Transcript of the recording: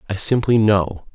I simply know